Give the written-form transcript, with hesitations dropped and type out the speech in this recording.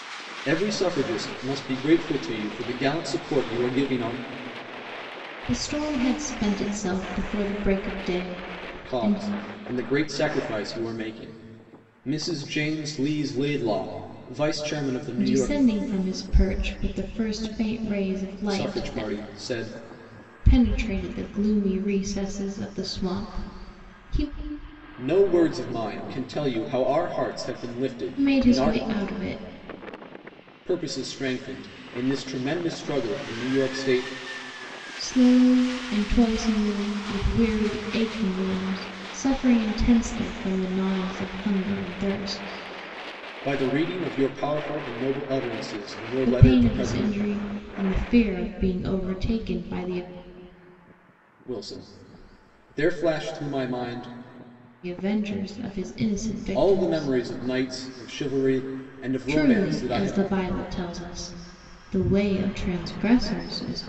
Every suffragist must be grateful to you for the gallant support you are giving on. The storm had spent itself before the break of day. Cause, and the great sacrifice you are making. Mrs. James Lees Laidlaw, Vice Chairman of the New York... Descending from his perch with the first faint rays of light... Suffrage Party, said... penetrated the gloomy recesses of the swamp. No words of mine can tell you how our hearts have been lifted... Made his way out of it. Purposes strengthened in this tremendous struggle in New York State... Slowly and toilsomely, with weary, aching limbs, suffering intensely from the gnawings of hunger and thirst. By the reading of your powerful and noble utterances in your letter to President... The pain of his injury and the fear of being overtaken by the... Wilson. There flashed through my mind... the avengers of his innocent victims. All the memories of knights, of chivalry, and of romance that I have... Truly, as the Bible tells us, the way of transgressors is